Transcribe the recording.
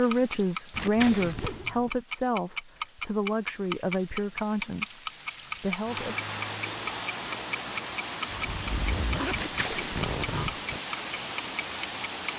riches, grandeur, health itself, to the luxury of a pure conscience. The health of